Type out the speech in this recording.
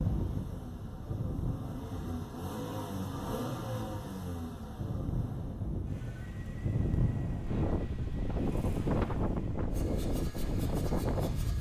(no speech)